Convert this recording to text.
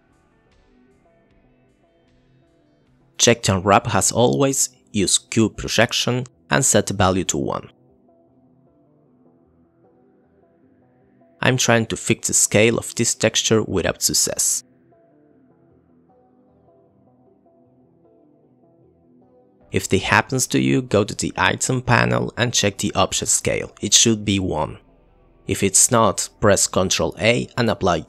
Checked unwrap as always, use Q projection and set the value to 1. I'm trying to fix the scale of this texture without success. If this happens to you, go to the item panel and check the object scale, it should be 1. If it's not, press Ctrl A and apply